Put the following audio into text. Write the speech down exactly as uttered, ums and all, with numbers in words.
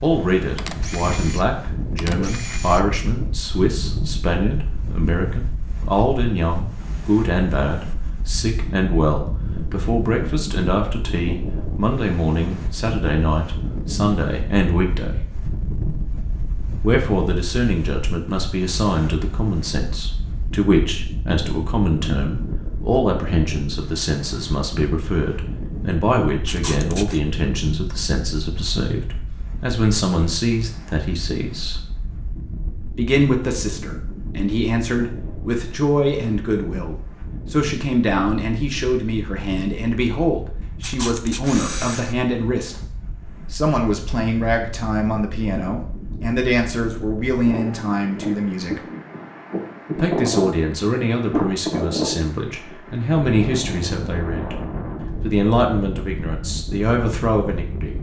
All read it. White and black, German, Irishman, Swiss, Spaniard, American, old and young, good and bad, sick and well, before breakfast and after tea, Monday morning, Saturday night, Sunday and weekday. Wherefore the discerning judgment must be assigned to the common sense, to which, as to a common term, all apprehensions of the senses must be referred, and by which again all the intentions of the senses are perceived, as when someone sees that he sees. Begin with the sister. And he answered, with joy and good will. So she came down, and he showed me her hand, and behold, she was the owner of the hand and wrist. Someone was playing ragtime on the piano, and the dancers were wheeling in time to the music. Take this audience or any other promiscuous assemblage, and how many histories have they read? For the enlightenment of ignorance, the overthrow of iniquity,